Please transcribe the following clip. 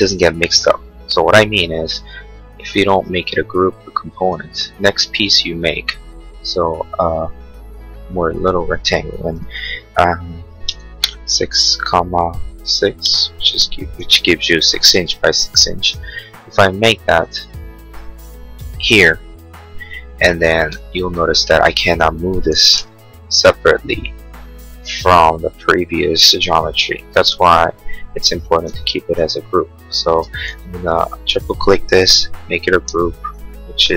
doesn't get mixed up. So what I mean is, if you don't make it a group of components, next piece you make, so more little rectangle, and 6,6, which gives you 6 inch by 6 inch. If I make that here, and then you'll notice that I cannot move this separately from the previous geometry. That's why it's important to keep it as a group. So I'm gonna triple click this, make it a group, which